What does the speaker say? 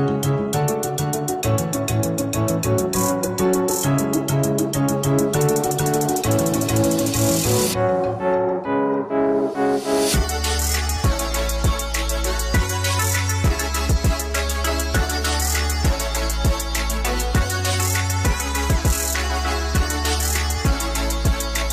(no speech)